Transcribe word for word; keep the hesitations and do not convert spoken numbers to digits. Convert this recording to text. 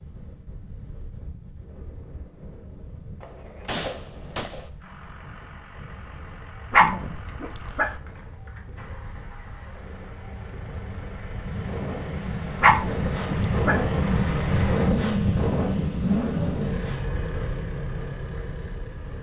(no speech)